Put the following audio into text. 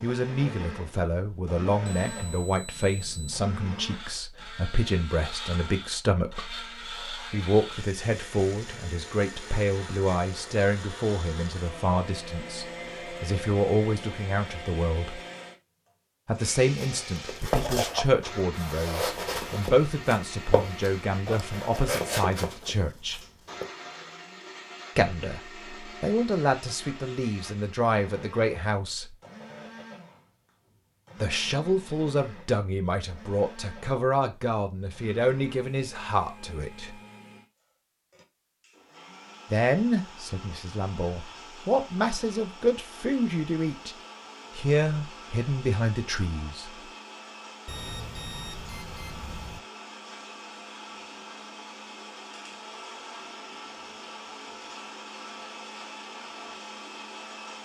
He was a meagre little fellow, with a long neck and a white face and sunken cheeks, a pigeon breast and a big stomach. He walked with his head forward and his great pale blue eyes staring before him into the far distance, as if he were always looking out of the world. At the same instant the people's churchwarden rose, and both advanced upon Joe Gander from opposite sides of the church. "Gander, they want a lad to sweep the leaves in the drive at the great house." "The shovelfuls of dung he might have brought to cover our garden if he had only given his heart to it." "Then," said Mrs. Lambole, "what masses of good food you do eat, here hidden behind the trees."